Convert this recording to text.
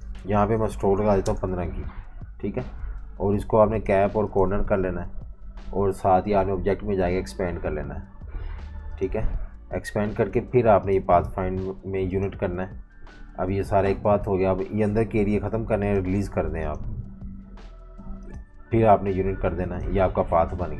यहाँ पे मैं स्ट्रोक लगा देता हूँ 15 की, ठीक है। और इसको आपने कैप और कॉर्नर कर लेना है और साथ ही आपने ऑब्जेक्ट में जाके एक्सपेंड कर लेना है, ठीक है। एक्सपेंड करके फिर आपने ये पाथ फाइंड में यूनिट करना है। अब ये सारा एक पाथ हो गया। अब ये अंदर के एरिया ख़त्म करने रिलीज़ कर दें आप, फिर आपने यूनिट कर देना है। ये आपका पाथ बन गया।